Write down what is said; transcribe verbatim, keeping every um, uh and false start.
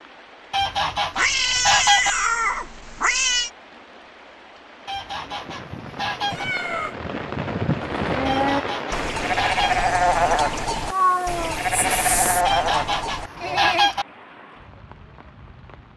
(no speech)